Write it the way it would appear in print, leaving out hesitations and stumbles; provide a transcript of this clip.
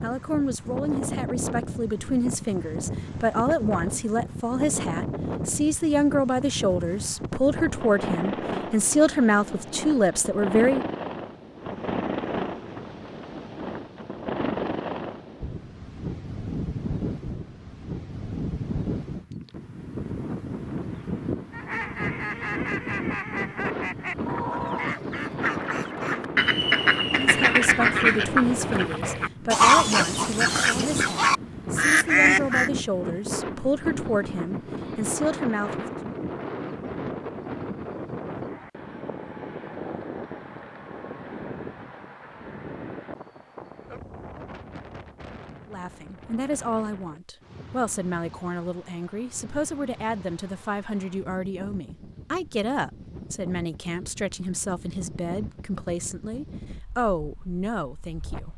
Alicorn was rolling his hat respectfully between his fingers, but all at once he let fall his hat, seized the young girl by the shoulders, pulled her toward him, and sealed her mouth with 2 lips that were very... respectfully between his fingers, but all at once he let fall his hat, seized the young girl by the shoulders, pulled her toward him, and sealed her mouth with... laughing, and that is all I want. Well, said Malicorn, a little angry, suppose I were to add them to the 500 you already owe me. I'd get up, said Manicamp, stretching himself in his bed complacently. Oh, no, thank you.